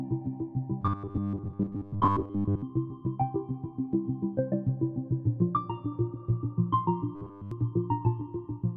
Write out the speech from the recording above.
(no speech)